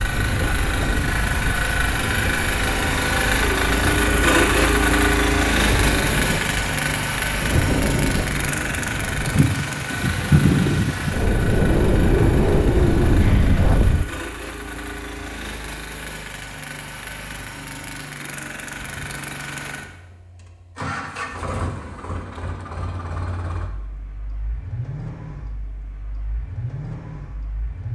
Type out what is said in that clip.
(no speech)